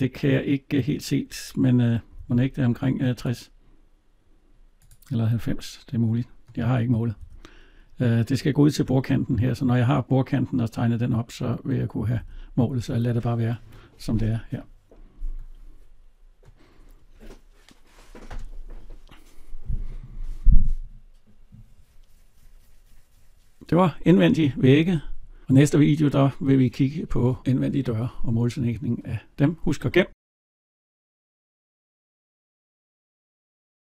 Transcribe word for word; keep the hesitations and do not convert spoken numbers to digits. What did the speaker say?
Det kan jeg ikke helt set, men øh, må ikke det er omkring øh, tres eller halvfems, det er muligt. Jeg har ikke målet. Øh, det skal gå ud til bordkanten her, så når jeg har bordkanten og tegnet den op, så vil jeg kunne have målet, så jeg lader det bare være, som det er her. Det var indvendige vægge, og næste video der vil vi kigge på indvendige døre og målsnitning af dem. Husk at gem.